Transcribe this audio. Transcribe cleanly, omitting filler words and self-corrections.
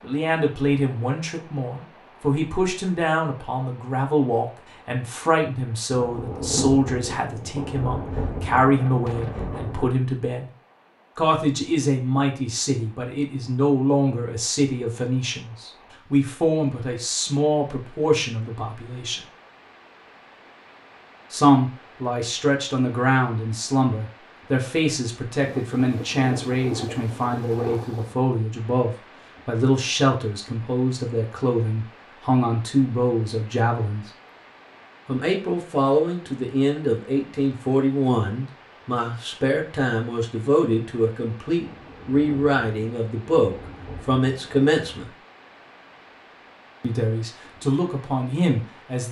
But Leander played him one trick more, for he pushed him down upon the gravel walk and frightened him so that the soldiers had to take him up, carry him away, and put him to bed. Carthage is a mighty city, but it is no longer a city of Phoenicians. We form but a small proportion of the population. Some lie stretched on the ground in slumber, their faces protected from any chance rays which may find their way through the foliage above, by little shelters composed of their clothing, hung on 2 bows of javelins. From April following to the end of 1841, my spare time was devoted to a complete rewriting of the book from its commencement. To look upon him as